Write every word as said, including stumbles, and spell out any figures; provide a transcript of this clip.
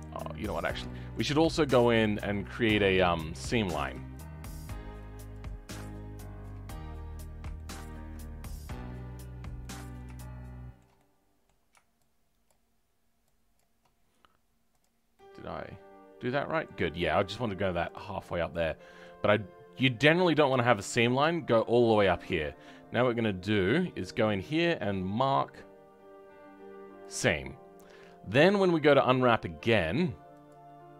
Oh, you know what, actually. We should also go in and create a um, seam line. Did I do that right? Good, yeah, I just want to go that halfway up there. But I, you generally don't want to have a seam line go all the way up here. Now what we're going to do is go in here and mark seam. Then when we go to unwrap again,